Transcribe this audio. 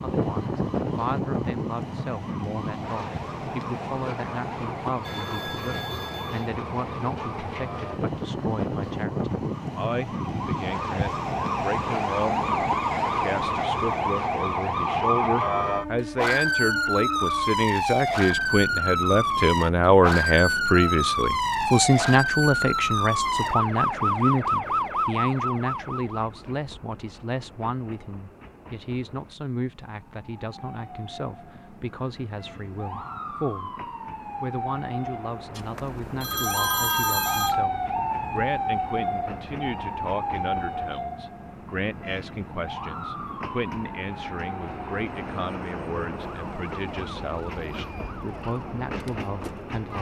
other ones, neither of them loved self more than God. It would follow that natural love would be perverse, and that it might not be perfected but destroyed by charity. I began breaking off, cast a swift look over his shoulder. As they entered, Blake was sitting exactly as Quentin had left him an hour and a half previously. For since natural affection rests upon natural unity, the angel naturally loves less what is less one with him. Yet he is not so moved to act that he does not act himself, because he has free will. 4. Whether one angel loves another with natural love as he loves himself. Grant and Quentin continued to talk in undertones, Grant asking questions, Quentin answering with great economy of words and prodigious salivation. With both natural love and love.